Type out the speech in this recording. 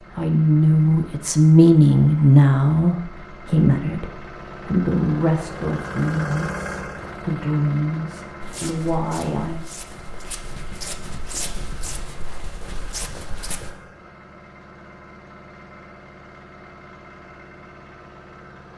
I know its meaning now, he muttered, and the restlessness, the dreams, and why